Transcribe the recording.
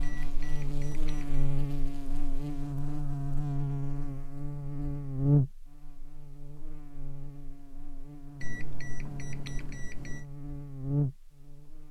(no speech)